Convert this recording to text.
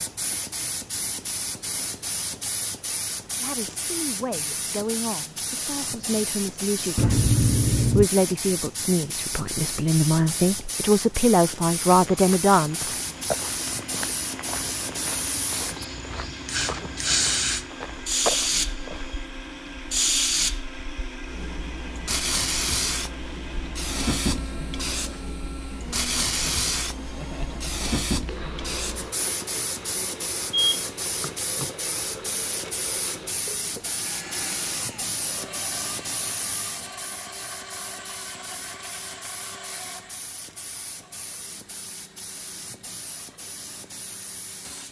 It had a silly way of going on. The sauce was made from its leisure grass, or as Lady Theobald's niece, replied Miss Belinda mildly. It was a pillow fight rather than a dance.